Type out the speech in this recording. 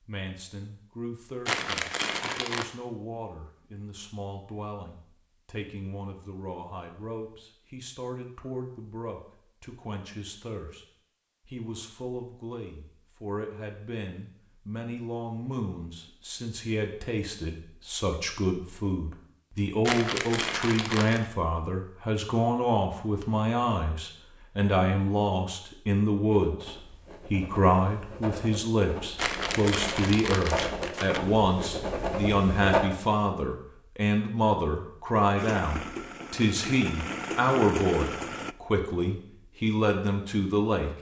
Manston grew thirsty, but there was no water in the small dwelling. Taking one of the rawhide ropes, he started toward the brook to quench his thirst. He was full of glee, for it had been many long moons since he had tasted such good food. "The old oak tree grandfather has gone off with my eyes, and I am lost in the woods!" he cried with his lips close to the earth. At once the unhappy father and mother cried out, "'Tis he, our boy!" Quickly he led them to the lake.